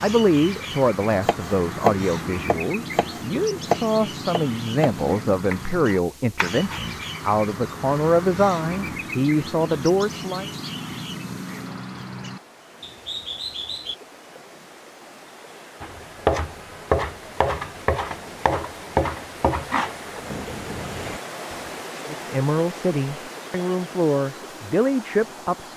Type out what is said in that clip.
I believe, toward the last of those audio visuals, you saw some examples of Imperial intervention. Out of the corner of his eye, he saw the door slide. Emerald City, room floor, Billy tripped up